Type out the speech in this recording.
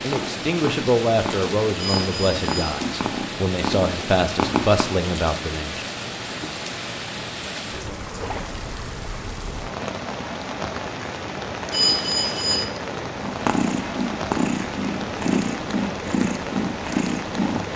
Inextinguishable laughter arose among the blessed gods when they saw Hephaestus bustling about the nation.